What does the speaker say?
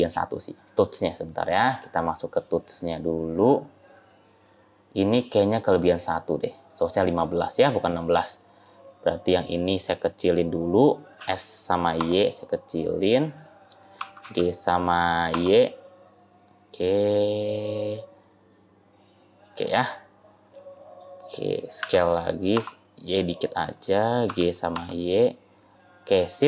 Yang satu sih, tools-nya sebentar ya. Kita masuk ke tools-nya dulu. Ini kayaknya kelebihan 1 deh. Source-nya 15 ya, bukan 16. Berarti yang ini saya kecilin dulu. S sama Y saya kecilin. G sama Y. Oke ya. Oke, scale lagi. Y dikit aja. G sama Y. Oke, sip.